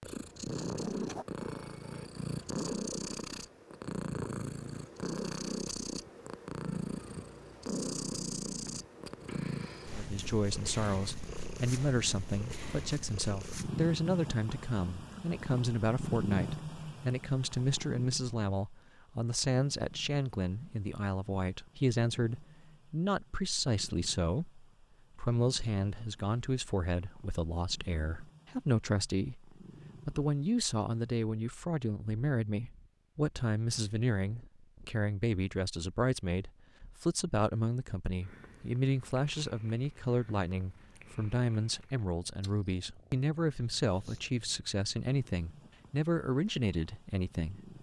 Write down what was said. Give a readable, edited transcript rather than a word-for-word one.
His joys and sorrows, and he mutters something, but checks himself. There is another time to come, and it comes in about a fortnight, and it comes to Mr. and Mrs. Lamel on the sands at Shanglin in the Isle of Wight. He has answered, "Not precisely so." Twemlow's hand has gone to his forehead with a lost air. "Have no trustee, but the one you saw on the day when you fraudulently married me." What time Mrs. Veneering, carrying baby dressed as a bridesmaid, flits about among the company, emitting flashes of many-colored lightning from diamonds, emeralds, and rubies. He never of himself achieved success in anything, never originated anything.